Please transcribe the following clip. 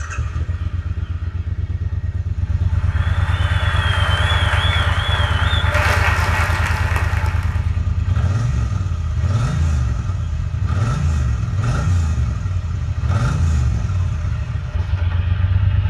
(no speech)